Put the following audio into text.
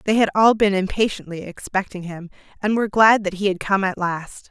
They had all been impatiently expecting him, and were glad that he had come at last.